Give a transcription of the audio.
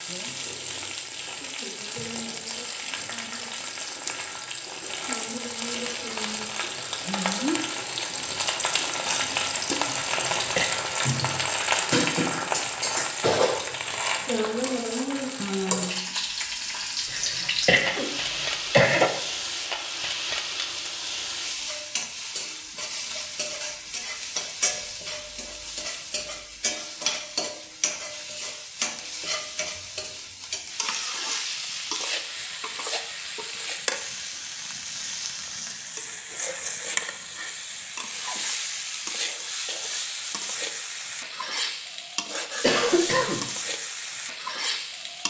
(no speech)